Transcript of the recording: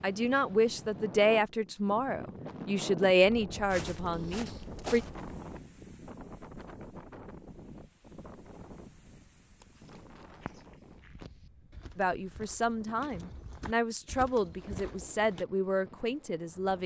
I do not wish that the day after tomorrow you should lay any charge upon me, for about you for some time, and I was troubled because it was said that we were acquainted as loving